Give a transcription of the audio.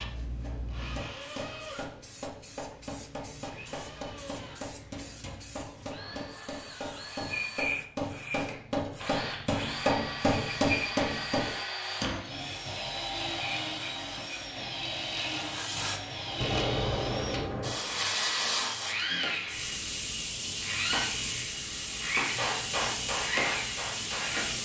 (no speech)